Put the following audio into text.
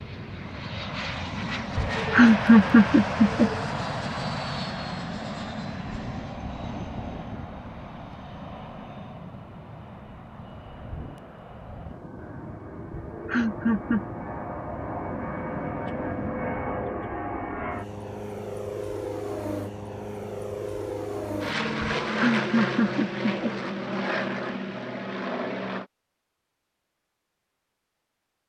(no speech)